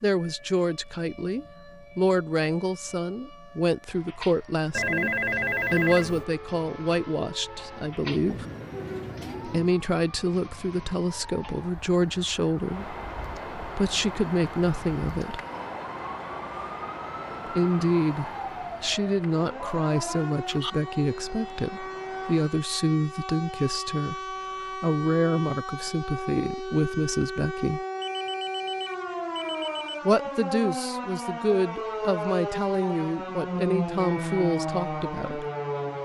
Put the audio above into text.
There was George Keightley, Lord Wrangell's son, went through the court last week and was what they call whitewashed, I believe. Emmy tried to look through the telescope over George's shoulder, but she could make nothing of it. Indeed, she did not cry so much as Becky expected. The other soothed and kissed her, a rare mark of sympathy with Mrs. Becky. What the deuce was the good of my telling you what any tomfools talked about?